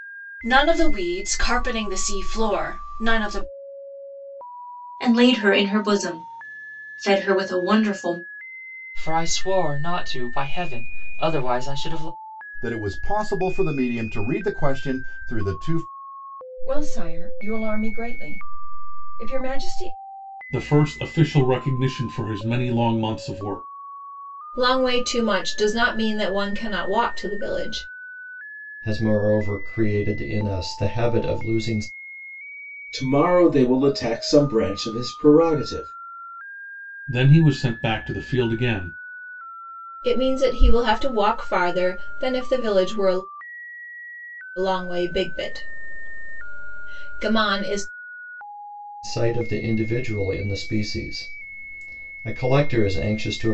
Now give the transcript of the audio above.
none of the weeds carpeting the sea floor, none of the and laid her in her bosom, fed her with a wonderful for I swore not to, by heaven, otherwise I should have that it was possible for the medium to read the question through the two. Well, sire, you alarm me greatly. If your majesty the first official recognition for his many long months of work. Long way too much does not mean that one cannot walk to the village. Has moreover created in us the habit of losing. Tomorrow they will attack some branch of his prerogative. Then he was sent back to the field again. It means that he will have to walk farther than if the village were a long way big bit. Gaman is sight of the individual in the species. A collector is anxious to